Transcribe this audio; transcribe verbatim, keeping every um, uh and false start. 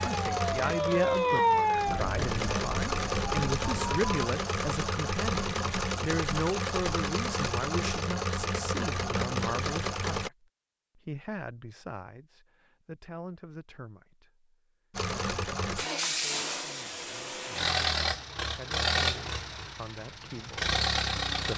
I think the idea a good one, cried an eel-eye, and with this rivulet as a companion, there is no further reason why we should not succeed in our marvellous project. He had, besides, the talent of the termite. On that keyboard, the